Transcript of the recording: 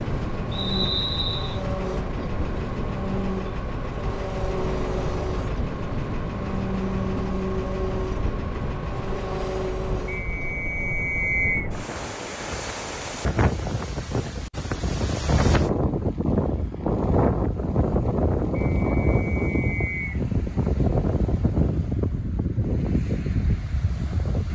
(no speech)